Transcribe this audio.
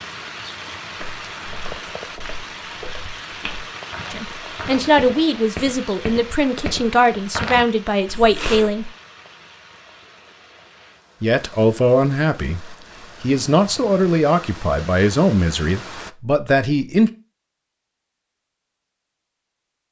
And not a weed was visible in the prim kitchen garden surrounded by its white paling. Yet, although unhappy, he is not so utterly occupied by his own misery, but that he